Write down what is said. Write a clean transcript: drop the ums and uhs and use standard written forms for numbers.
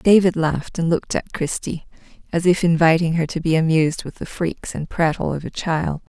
David laughed and looked at Christy, as if inviting her to be amused with the freaks and prattle of a child.